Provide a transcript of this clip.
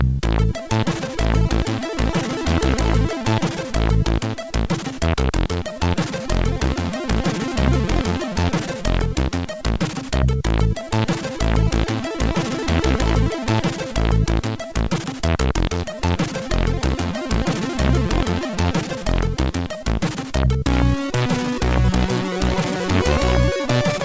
(no speech)